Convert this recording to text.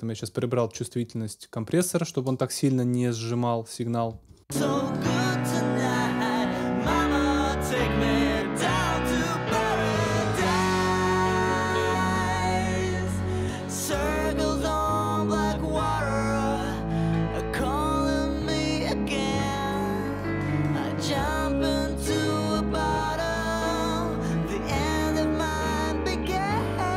Там я сейчас прибрал чувствительность компрессора, чтобы он так сильно не сжимал сигнал.